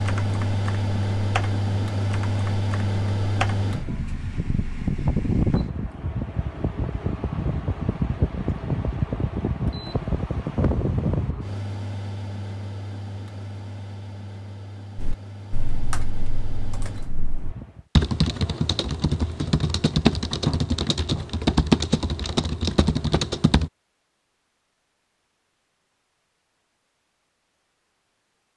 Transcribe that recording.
(no speech)